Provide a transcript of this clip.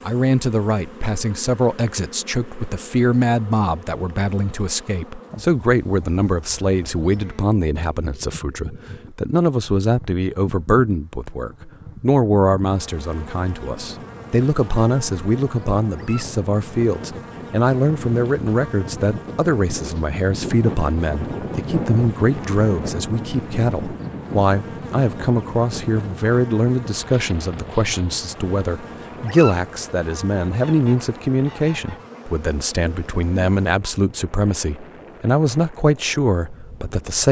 I ran to the right, passing several exits choked with the fear-mad mob that were battling to escape. So great were the number of slaves who waited upon the inhabitants of Phutra that none of us was apt to be overburdened with work, nor were our masters unkind to us. They look upon us as we look upon the beasts of our fields, and I learned from their written records that other races of Mahars feed upon men. They keep them in great droves as we keep cattle. Why, I have come across here varied learned discussions of the questions as to whether Gilax, that is men, have any means of communication, would then stand between them and absolute supremacy, and I was not quite sure but that the